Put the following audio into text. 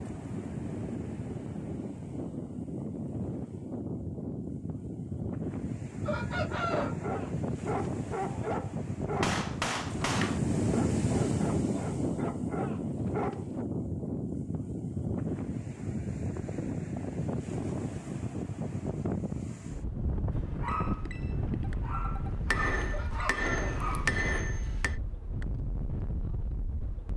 (no speech)